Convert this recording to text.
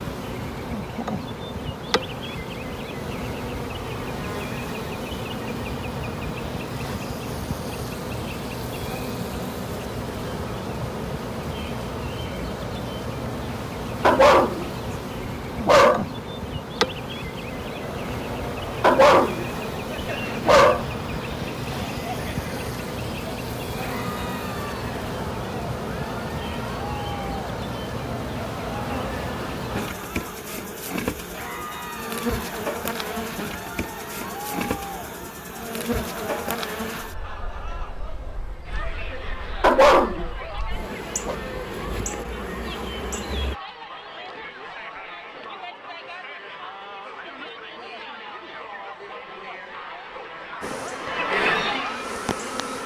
(no speech)